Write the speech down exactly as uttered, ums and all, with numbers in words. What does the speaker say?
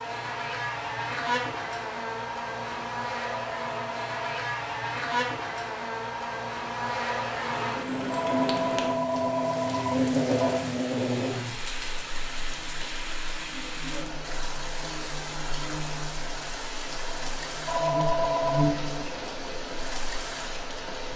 (no speech)